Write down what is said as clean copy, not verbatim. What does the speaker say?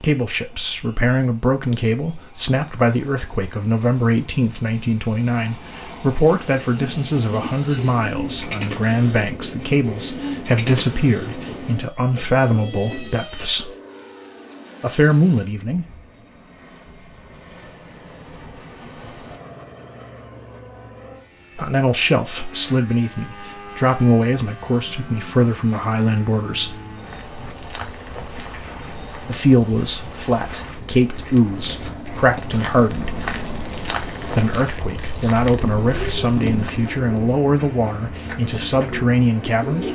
Cable ships, repairing a broken cable snapped by the earthquake of November 18, 1929, report that for distances of 100 miles on Grand Banks the cables have disappeared into unfathomable depths. A fair moonlit evening. Continental Shelf slid beneath me, dropping away as my course took me further from the highland borders. The field was flat, caked ooze, cracked and hardened. That an earthquake will not open a rift someday in the future and lower the water into subterranean caverns